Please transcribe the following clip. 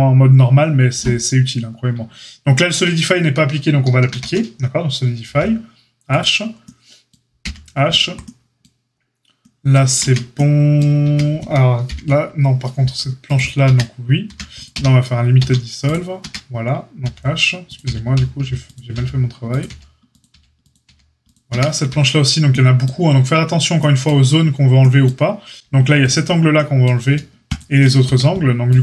en mode normal, mais c'est utile, hein, croyez-moi. Donc là, le Solidify n'est pas appliqué, donc on va l'appliquer. D'accord, donc Solidify, H. Là, c'est bon. Alors là, non, par contre, cette planche-là, donc oui. Là, on va faire un Limited Dissolve. Voilà, donc H. Excusez-moi, du coup, j'ai mal fait mon travail. Voilà, cette planche-là aussi, donc il y en a beaucoup. Hein, donc faire attention, encore une fois, aux zones qu'on veut enlever ou pas. Donc là, il y a cet angle-là qu'on veut enlever et les autres angles. Donc,